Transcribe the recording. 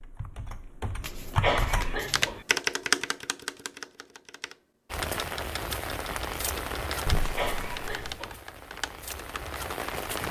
(no speech)